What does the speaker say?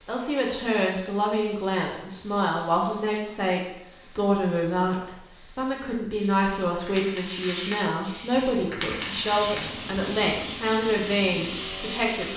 Elsie returned the loving glance and smile, while her namesake daughter remarked, "Mamma couldn't be nicer or sweeter than she is now; nobody could," to Sheldon; and at length found her being protected